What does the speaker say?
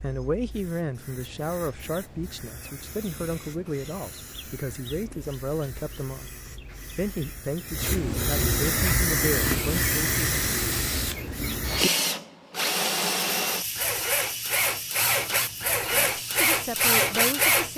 And away he ran from the shower of sharp beech nuts, which didn't hurt Uncle Wiggily at all, because he raised his umbrella and kept them on. Then he thanked the tree and got the babies and the bear and went straight to him. Separate those